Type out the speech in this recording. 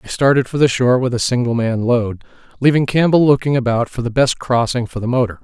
I started for the shore with a single-man load, leaving Campbell looking about for the best crossing for the motor.